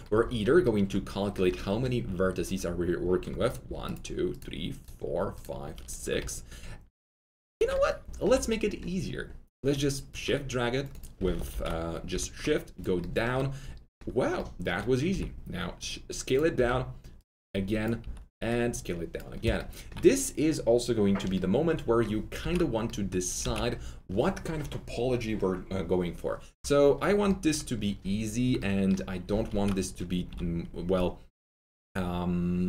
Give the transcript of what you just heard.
We're either going to calculate how many vertices are we working with. 1, 2, 3, 4, 5, 6. You know what? Let's make it easier. Let's just shift drag it with just shift, go down. Wow, that was easy. Now scale it down again and scale it down again. This is also going to be the moment where you kind of want to decide what kind of topology we're going for. So I want this to be easy, and I don't want this to be, well,